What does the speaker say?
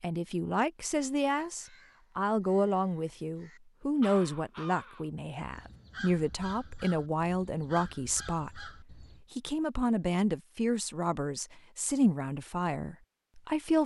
"And if you like," says the ass, "I'll go along with you. Who knows what luck we may have?" Near the top, in a wild and rocky spot, he came upon a band of fierce robbers sitting round a fire. "I feel